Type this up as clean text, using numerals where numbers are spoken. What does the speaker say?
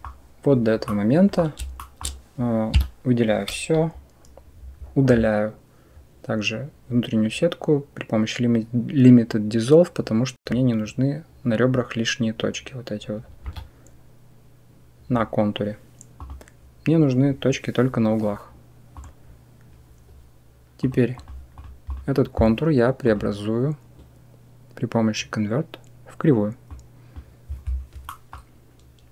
Вот до этого момента выделяю все, удаляю также внутреннюю сетку при помощи Limited Dissolve, потому что мне не нужны на ребрах лишние точки, вот эти вот, на контуре. Мне нужны точки только на углах. Теперь этот контур я преобразую при помощи Convert в кривую.